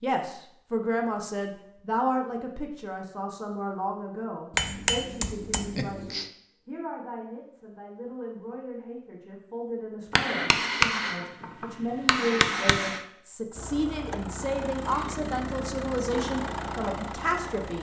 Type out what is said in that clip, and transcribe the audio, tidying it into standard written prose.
Yes, for Grandma said, "Thou art like a picture I saw somewhere long ago." Then she continued writing, "Here are thy knits and thy little embroidered handkerchief folded in a square," which many years later succeeded in saving Occidental civilization from a catastrophe